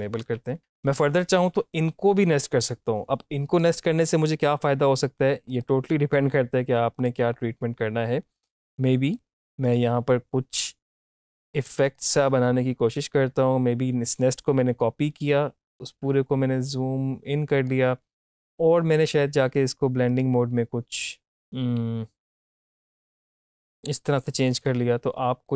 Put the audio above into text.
Enable करते हैं। मैं फर्दर चाहूँ तो इनको भी नेस्ट कर सकता हूँ। अब इनको नेस्ट करने से मुझे क्या फ़ायदा हो सकता है, ये टोटली डिपेंड करता है कि आपने क्या ट्रीटमेंट करना है। मे बी मैं यहाँ पर कुछ इफ़ेक्ट्स सा बनाने की कोशिश करता हूँ। मे बी इस नेस्ट को मैंने कॉपी किया, उस पूरे को मैंने जूम इन कर लिया और मैंने शायद जाके इसको ब्लेंडिंग मोड में कुछ इस तरह से चेंज कर लिया। तो आपको